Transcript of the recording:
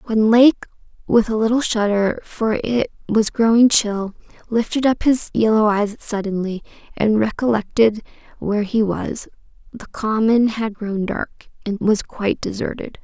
when Lake, with a little shudder, for it was growing chill, lifted up his yellow eyes suddenly and recollected where he was, the common had grown dark and was quite deserted.